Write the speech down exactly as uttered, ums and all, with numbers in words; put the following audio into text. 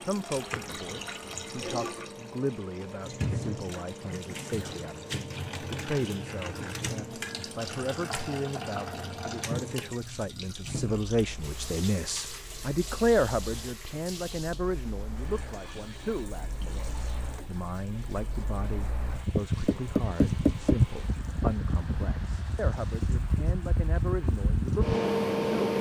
Some folks, of course, who talk glibly about the simple life under the safety attitude, betray themselves perhaps by forever peering about for the artificial excitements of civilization which they miss. I declare, Hubbard, you're tanned like an aboriginal, and you look like one too, laughed Malone. The mind, like the body, grows quickly hard, simple, uncomplex. There, Hubbard, you're tanned like an aboriginal, and you look like one too.